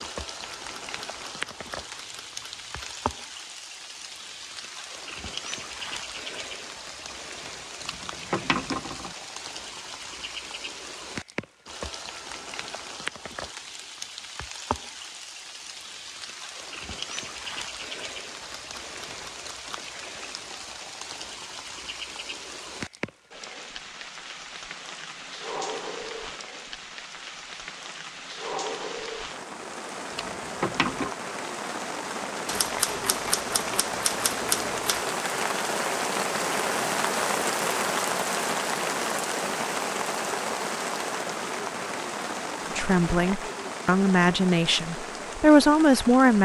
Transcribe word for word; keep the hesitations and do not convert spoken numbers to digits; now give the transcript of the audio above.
Trembling, strong imagination. There was almost more imagination